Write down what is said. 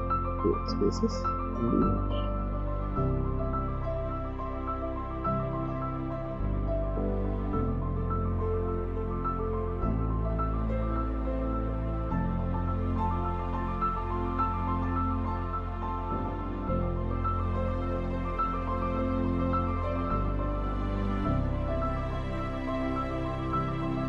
create spaces in the image.